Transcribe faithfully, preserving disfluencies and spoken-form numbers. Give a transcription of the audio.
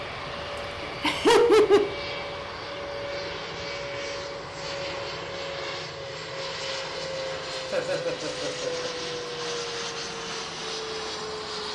(no speech)